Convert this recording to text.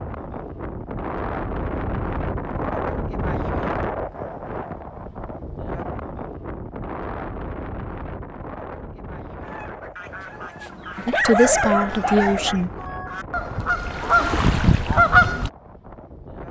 Imagine. Yep. to this part of the ocean.